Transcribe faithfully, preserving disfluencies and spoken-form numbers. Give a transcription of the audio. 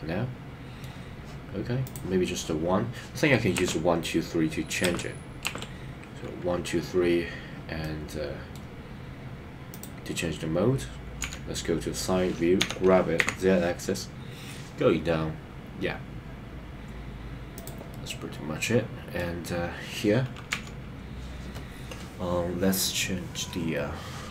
now. Okay, maybe just a one. I think I can use one, two, three to change it. So one, two, three, and uh, to change the mode, let's go to side view, grab it, Z-axis, go down. Yeah, that's pretty much it. And uh, here, um, let's change the uh,